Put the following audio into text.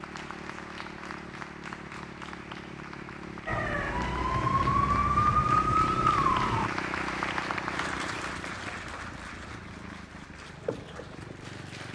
(no speech)